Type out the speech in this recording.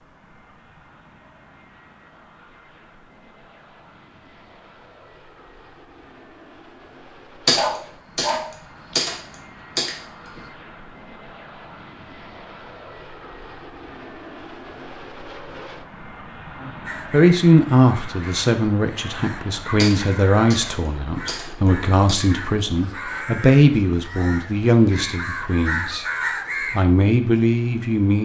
Very soon after the 7 wretched hapless queens had their eyes torn out and were cast into prison, a baby was born to the youngest of the queens. I may believe you mean